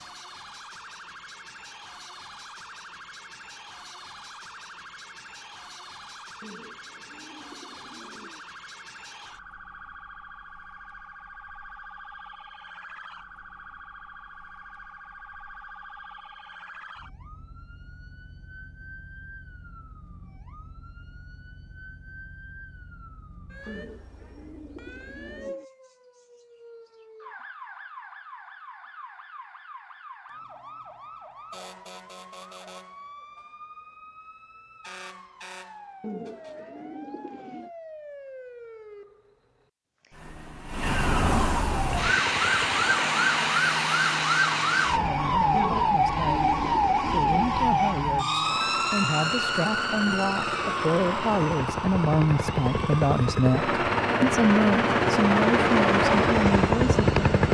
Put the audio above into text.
And had the strap unlocked, a pair of halyards, and a long spike about his neck, and some rope, some low floors, and a voice of